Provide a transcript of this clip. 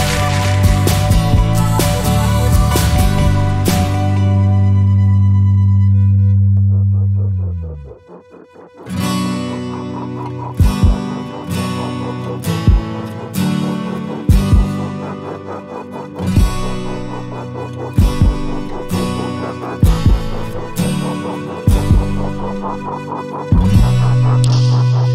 (no speech)